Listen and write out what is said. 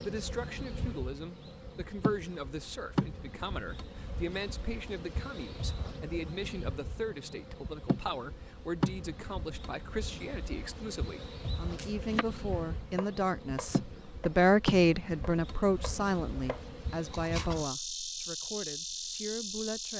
The destruction of feudalism, the conversion of the serf into the commoner, the emancipation of the communes, and the admission of the Third Estate to political power were deeds accomplished by Christianity exclusively. On the evening before, in the darkness, the barricade had been approached silently, as by a boa. Recorded Sieur Boulatruelle